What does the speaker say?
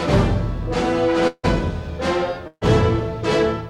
(no speech)